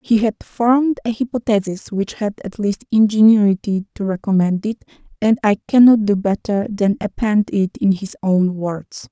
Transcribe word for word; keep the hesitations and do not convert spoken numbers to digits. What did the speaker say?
He had formed a hypothesis which had at least ingenuity to recommend it, and I cannot do better than append it in his own words.